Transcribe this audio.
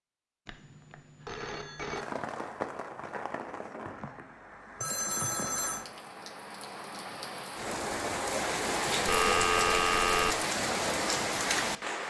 (no speech)